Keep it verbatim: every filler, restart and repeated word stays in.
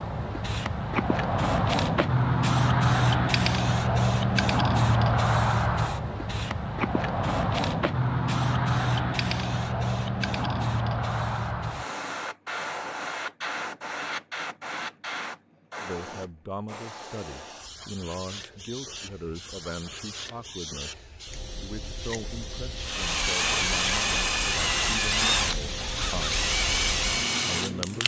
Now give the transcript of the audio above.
Both hebdomadal study in large gilt letters of antique awkwardness, which so impressed themselves on my mind that I see them no more. I, I remember